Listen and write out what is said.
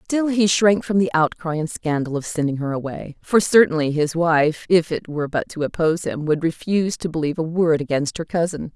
Still, he shrank from the outcry and scandal of sending her away, for certainly his wife, if it were but to oppose him, would refuse to believe a word against her cousin.